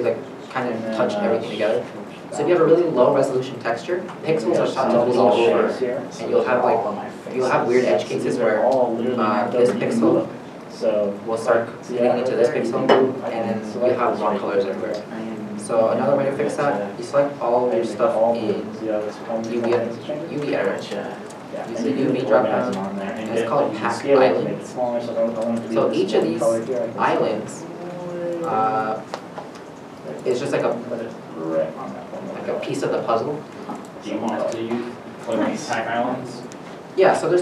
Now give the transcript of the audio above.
that kind of touch everything together. So if you have a really low resolution texture, pixels are starting to bleed over, and you'll have weird edge cases where this pixel will start bleeding into this pixel, and then you have wrong colors everywhere. So another way to fix that, you select all of your stuff in UV editor. Use the UV drop down, and it's called Pack Islands. So each of these islands is just like a piece of the puzzle. Do you want to use Pack Islands? Yeah, so there's